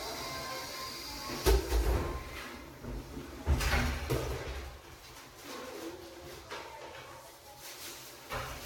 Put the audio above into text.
(no speech)